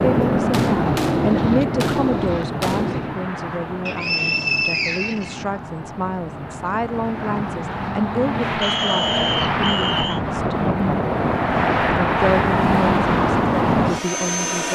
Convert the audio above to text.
And amid the Commodore's bounds of grins of regular eyes, Jacqueline shrugs and smiles and sidelong glances and ill-repressed laughter continually cast. But though the remains of his threat would be only